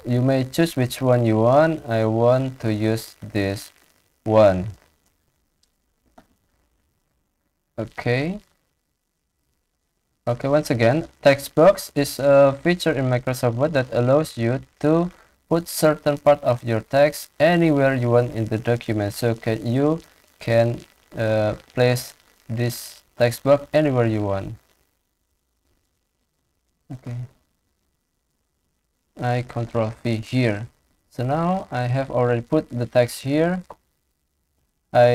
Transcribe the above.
You may choose which one you want. I want to use this one. Okay. Okay, once again, text box is a feature in Microsoft Word that allows you to put certain part of your text anywhere you want in the document. So you can place this text box anywhere you want. Okay. I Control V here. So now I have already put the text here.